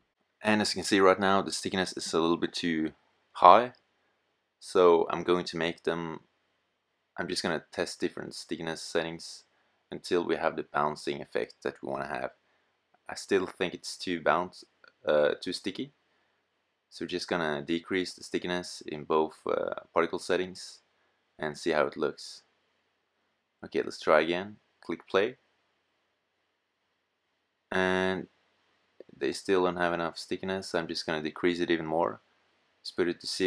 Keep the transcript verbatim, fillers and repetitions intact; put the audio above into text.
And as you can see right now, the stickiness is a little bit too high. So I'm going to make them, I'm just going to test different stickiness settings until we have the bouncing effect that we want to have. I still think it's too bounce, uh, too sticky. So we're just going to decrease the stickiness in both uh, particle settings and see how it looks. Okay, let's try again. Click play. And they still don't have enough stickiness, so I'm just going to decrease it even more. Let's put it to zero.